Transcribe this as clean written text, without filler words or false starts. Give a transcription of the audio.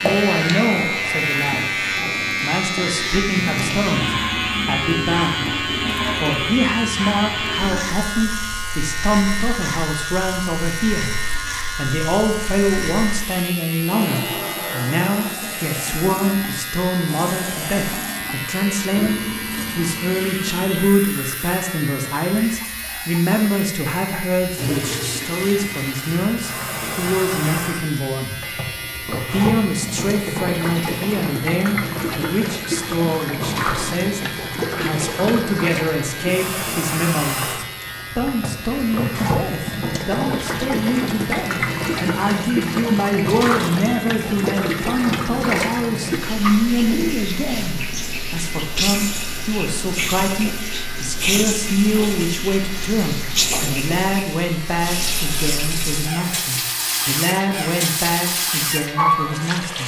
"Oh, I know," said the lad. "Master's picking up stones. I'll be bound, for he has marked how often the stone Totterhouse runs over here, and the old fellow won't stand it any longer, and now he has sworn to stone Mother to death, the translator, whose early childhood was passed in those islands, remembers to have heard such stories from his nurse, who was an African born. Beyond a stray fragment here and there, the rich store which he possessed has altogether escaped his memory. Don't stone me to death! Don't stone me to death! And I give you my word never to let Tom Totterhouse come near me again. As for Tom, he was so frightened, he scarce knew which way to turn, and the lad went back again to his master.